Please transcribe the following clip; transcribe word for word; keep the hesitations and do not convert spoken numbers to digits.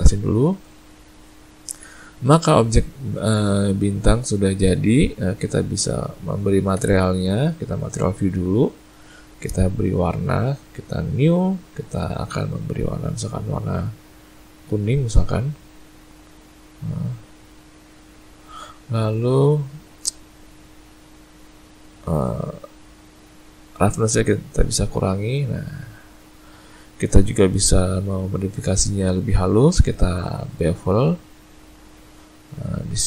jelasin dulu. Maka objek e, bintang sudah jadi, e, kita bisa memberi materialnya. Kita material view dulu, kita beri warna, kita new, kita akan memberi warna misalkan warna kuning misalkan. Nah, lalu uh, roughness-nya kita bisa kurangi. Nah, kita juga bisa memodifikasinya lebih halus. Kita bevel. Nah, di